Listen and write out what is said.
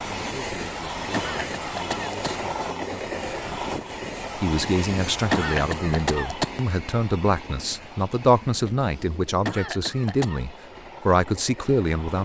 He was gazing abstractedly out of the window. The room had turned to blackness, not the darkness of night, in which objects are seen dimly, for I could see clearly and without